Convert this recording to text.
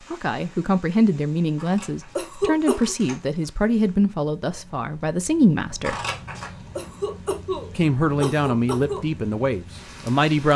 Hawkeye, who comprehended their meaning glances, turned and perceived that his party had been followed thus far by the singing master. Came hurtling down on me, lip deep in the waves. A mighty brown